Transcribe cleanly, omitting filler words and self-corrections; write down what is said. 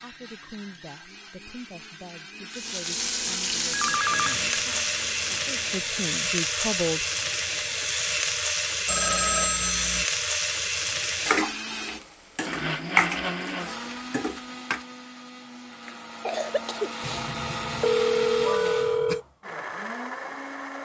After the queen's death, the princess begged the sick lady to come to live with her in the palace. At first the king grew troubled.